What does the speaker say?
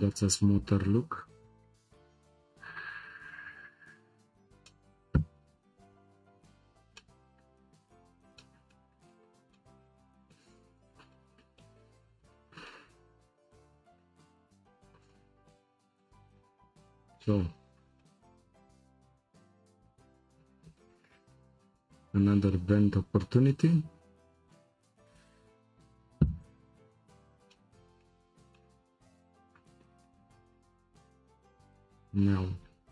That's a smoother look. So another bend opportunity. Now